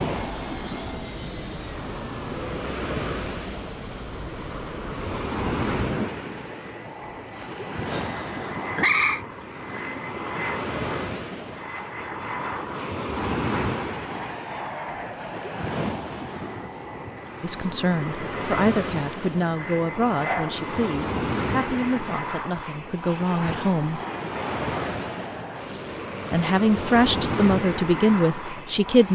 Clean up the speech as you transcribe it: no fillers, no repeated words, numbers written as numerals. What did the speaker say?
Is concerned, for either cat could now go abroad when she pleased, happy in the thought that nothing could go wrong at home. And having thrashed the mother to begin with, she kidnapped